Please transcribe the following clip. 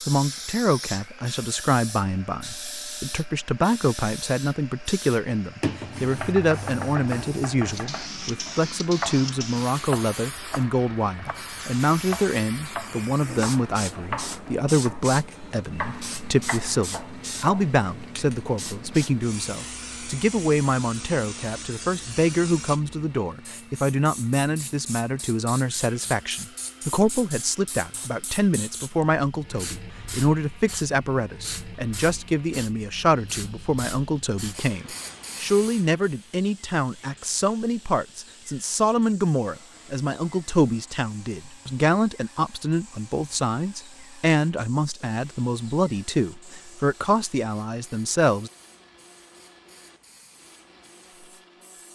The Montero cap I shall describe by and by. The Turkish tobacco pipes had nothing particular in them. They were fitted up and ornamented as usual, with flexible tubes of Morocco leather and gold wire, and mounted at their ends, the one of them with ivory, the other with black ebony, tipped with silver. "I'll be bound," said the corporal, speaking to himself, "to give away my Montero cap to the first beggar who comes to the door, if I do not manage this matter to his honour's satisfaction." The corporal had slipped out about 10 minutes before my Uncle Toby, in order to fix his apparatus, and just give the enemy a shot or two before my Uncle Toby came. Surely never did any town act so many parts since Sodom and Gomorrah as my Uncle Toby's town did. It was gallant and obstinate on both sides, and, I must add, the most bloody too, for it cost the Allies themselves